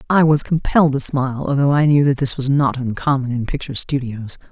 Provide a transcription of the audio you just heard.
I was compelled to smile, although I knew that this was not uncommon in picture studios.